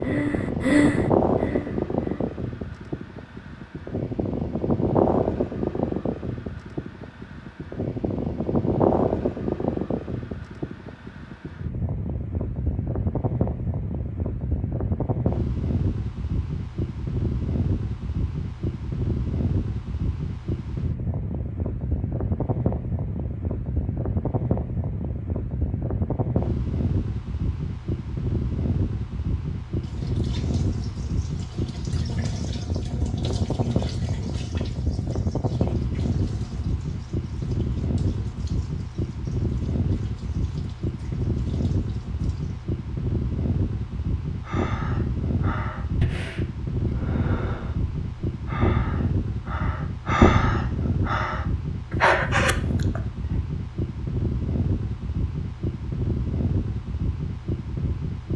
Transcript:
(no speech)